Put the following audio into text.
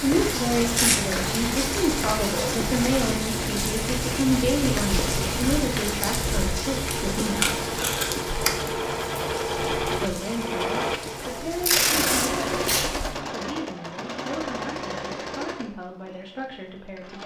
This varies considerably. It seems probable that the male in this species has become daily oriented in order to attract both sex to the female. The land parrot, the parents are compelled by their structure to pair together.